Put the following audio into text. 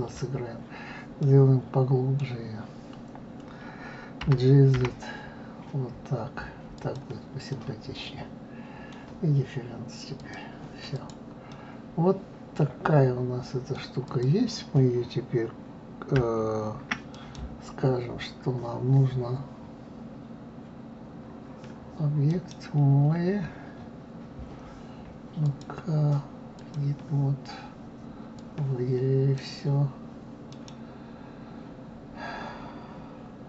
сыграем. Сделаем поглубже ее. GZ. Вот так. Так будет посимпатичнее. И дифференс теперь. Все. Вот такая у нас эта штука есть. Мы ее теперь скажем, что нам нужно. Объект мы. Ну-ка. Вот. Выделили все.